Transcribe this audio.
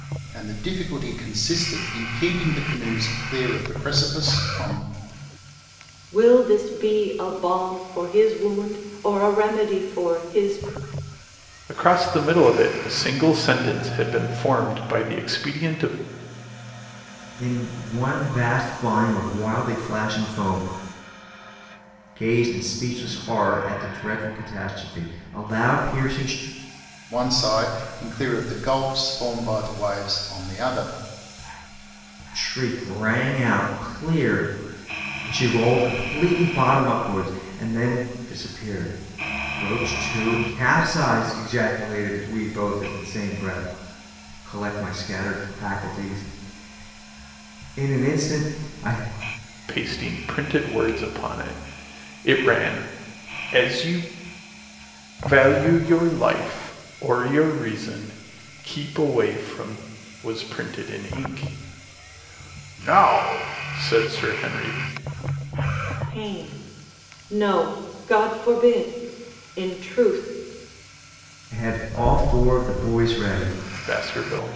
and the difficulty consisted in keeping the canoes clear of the precipice. Will this be a balm for his wound or a remedy for his... Across the middle of it, a single sentence had been formed by the expedient of... In one vast volume of wildly flashing foam, gazed in speechless horror at the dreadful catastrophe. A loud, piercing... one side, and clear of the gulfs formed by the waves on the other. A shriek rang out, clear, and she rolled completely bottom upwards, and then disappeared. Broached to, capsized, ejaculated we both at the same breath. Collect my scattered faculties. In an instant, pasting printed words upon it. It ran, as you value your life or your reason, keep away from, was printed in ink. Now, said Sir Henry. Pain. No, God forbid. In truth. I had all four of the boys ready. Baskerville.